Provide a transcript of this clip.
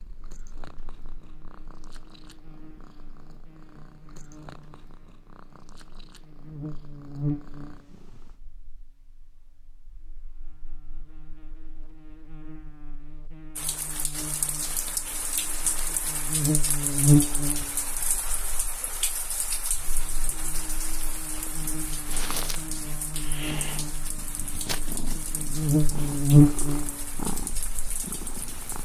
(no speech)